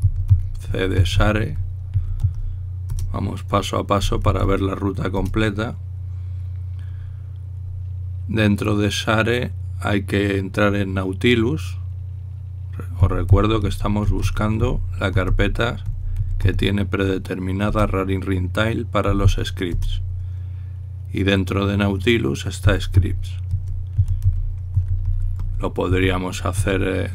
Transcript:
C de share. Vamos paso a paso para ver la ruta completa. Dentro de share hay que entrar en Nautilus. Os recuerdo que estamos buscando la carpeta que tiene predeterminada RaringRinTile para los scripts. Y dentro de Nautilus está scripts. Lo podríamos hacer